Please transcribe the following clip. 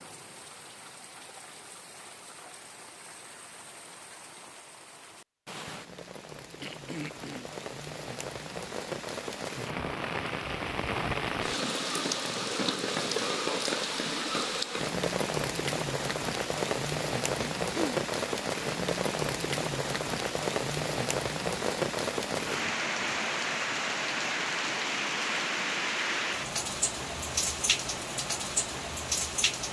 (no speech)